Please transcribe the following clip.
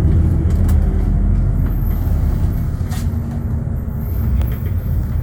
(no speech)